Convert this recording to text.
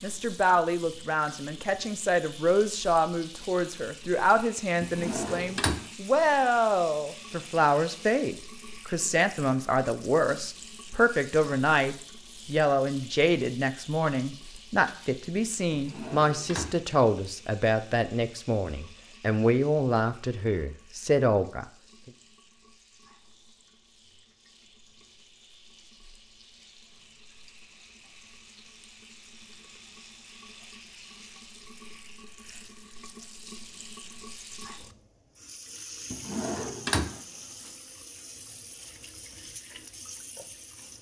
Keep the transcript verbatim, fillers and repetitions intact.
Mister Bowley looked round him, and catching sight of Rose Shaw moved towards her, threw out his hands and exclaimed, "Well!" For flowers fade. Chrysanthemums are the worst. Perfect overnight, yellow and jaded next morning, not fit to be seen. My sister told us about that next morning, and we all laughed at her, said Olga.